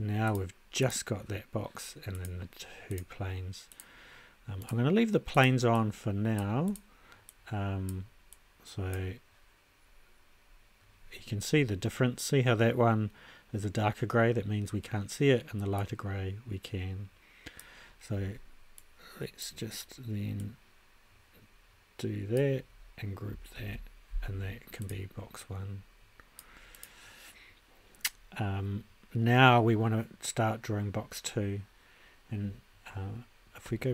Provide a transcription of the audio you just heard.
Now we've just got that box and then the two planes. I'm going to leave the planes on for now. So you can see the difference. See how that one is a darker grey, that means we can't see it, and the lighter grey we can. So let's just then do that and group that, and that can be box 1. Now we want to start drawing box 2, and if we go